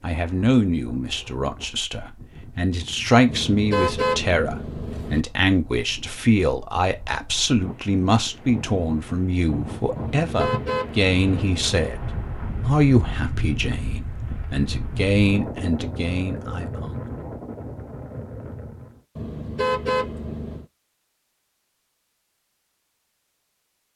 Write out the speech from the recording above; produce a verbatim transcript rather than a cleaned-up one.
I have known you, Mister Rochester, and it strikes me with terror and anguish to feel I absolutely must be torn from you forever. Again he said, "Are you happy, Jane?" And again and again I answered.